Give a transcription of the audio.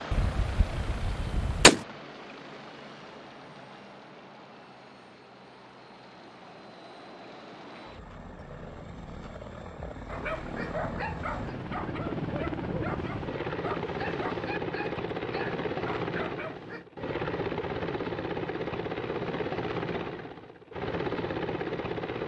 (no speech)